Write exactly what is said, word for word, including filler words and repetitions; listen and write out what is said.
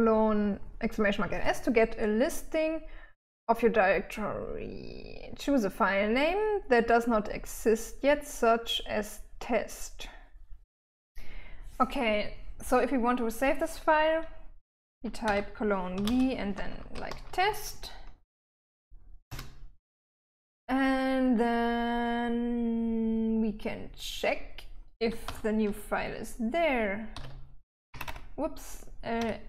colon exclamation mark ns to get a listing of your directory. Choose a file name that does not exist yet, such as test. Okay, so if we want to save this file, we type colon v and then like test. And then we can check if the new file is there. Whoops, uh,